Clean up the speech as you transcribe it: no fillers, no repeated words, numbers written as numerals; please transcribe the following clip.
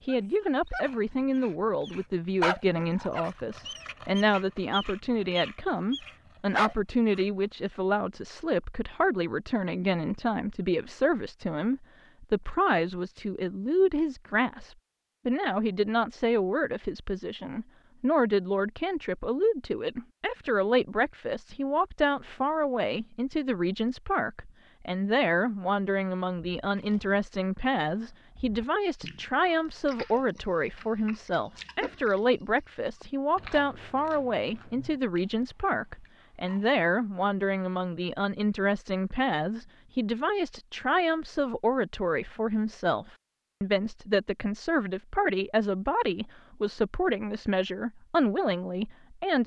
He had given up everything in the world with the view of getting into office, and now that the opportunity had come, an opportunity which, if allowed to slip, could hardly return again in time to be of service to him, the prize was to elude his grasp. But now he did not say a word of his position, nor did Lord Cantrip allude to it. After a late breakfast, he walked out far away into the Regent's Park, and there, wandering among the uninteresting paths, he devised triumphs of oratory for himself. After a late breakfast, he walked out far away into the Regent's Park, and there, wandering among the uninteresting paths, he devised triumphs of oratory for himself. Convinced that the Conservative Party as a body was supporting this measure, unwillingly, and